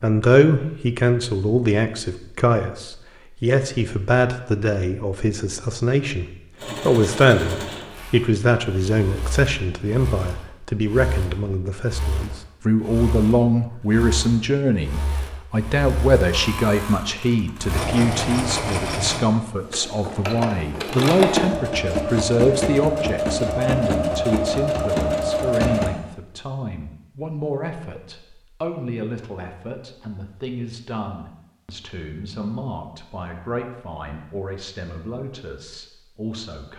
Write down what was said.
And though he cancelled all the acts of Caius, yet he forbade the day of his assassination, notwithstanding it was that of his own accession to the empire to be reckoned among the festivals. Through all the long, wearisome journey, I doubt whether she gave much heed to the beauties or the discomforts of the way. The low temperature preserves the objects abandoned to its influence for any length of time. One more effort, only a little effort, and the thing is done. Tombs are marked by a grapevine or a stem of lotus, also